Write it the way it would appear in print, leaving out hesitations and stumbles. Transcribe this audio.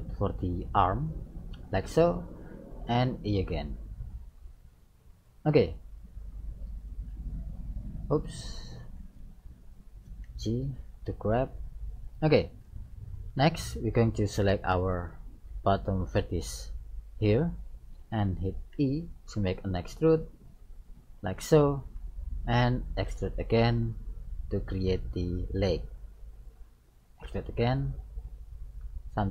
for the arm like so, and E again. Okay. Oops. G to grab. Okay. Next, we're going to select our bottom vertex here and hit E to make an extrude like so, and extrude again to create the leg. Extrude again.